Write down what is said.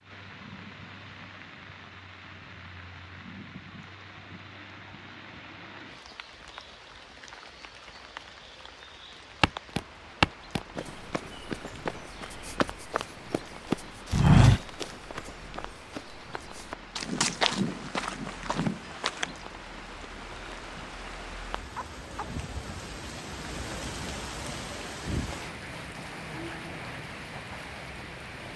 (no speech)